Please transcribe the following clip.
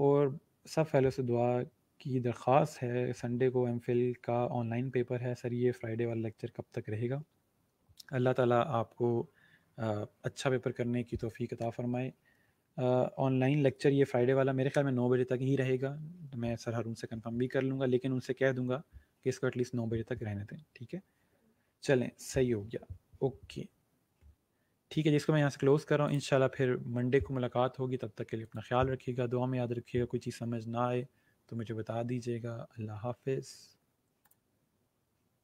और सब फेलो से दुआ की दरख्वास्त है, संडे को एमफिल का ऑनलाइन पेपर है सर, ये फ्राइडे वाला लेक्चर कब तक रहेगा? अल्लाह ताला आपको अच्छा पेपर करने की तौफीक अता फरमाए। ऑनलाइन लेक्चर ये फ्राइडे वाला मेरे ख्याल में 9 बजे तक ही रहेगा, तो मैं सर हारून से कंफर्म भी कर लूँगा, लेकिन उनसे कह दूँगा कि इसको एटलीस्ट 9 बजे तक रहने दें, ठीक है? चलें, सही हो गया, ओके ठीक है, जिसको मैं यहाँ से क्लोज़ कर रहा हूँ। इंशाल्लाह फिर मंडे को मुलाकात होगी, तब तक के लिए अपना ख्याल रखिएगा, दुआ में याद रखिएगा। कोई चीज़ समझ ना आए तो मुझे बता दीजिएगा। अल्लाह हाफ़िज़।